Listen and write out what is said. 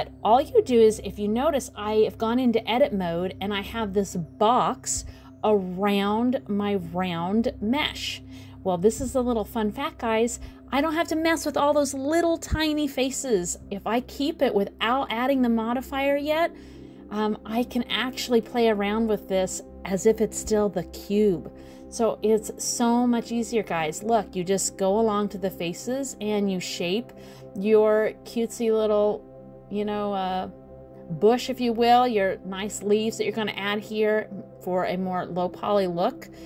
All you do is, if you notice, I have gone into edit mode and I have this box around my round mesh. Well, this is a little fun fact, guys. I don't have to mess with all those little tiny faces. If I keep it without adding the modifier yet, I can actually play around with this as if it's still the cube. So it's so much easier, guys. Look, you just go along to the faces and you shape your cutesy little, you know, bush, if you will, your nice leaves that you're going to add here for a more low poly look.